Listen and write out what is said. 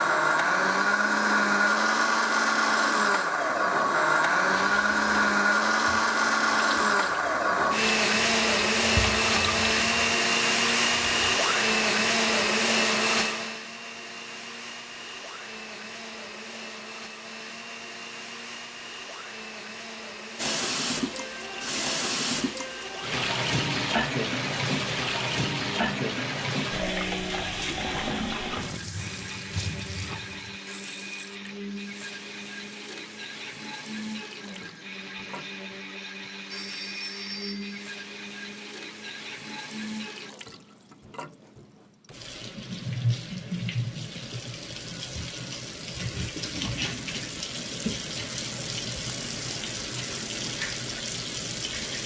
(no speech)